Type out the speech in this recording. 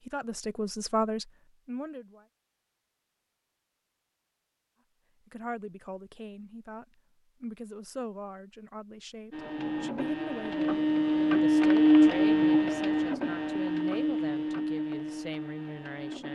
He thought the stick was his father's, and wondered why. It could hardly be called a cane, he thought, because it was so large and oddly shaped. It should be hidden away there. The state of trade may be such as not to enable them to give you the same remuneration.